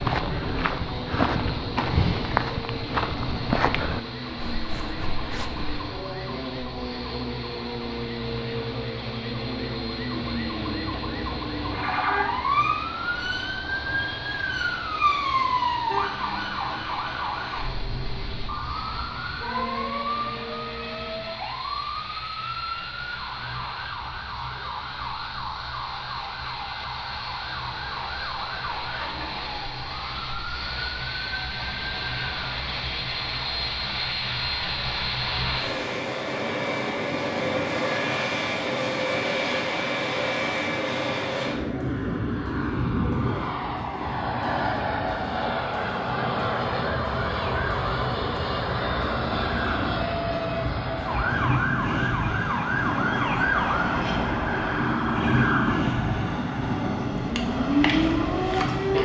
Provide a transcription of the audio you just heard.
(no speech)